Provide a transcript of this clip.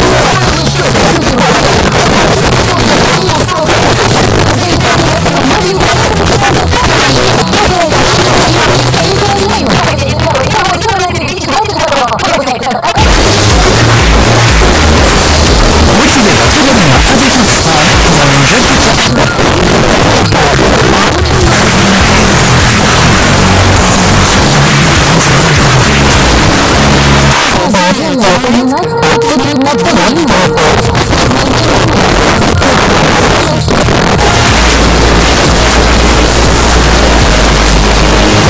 (no speech)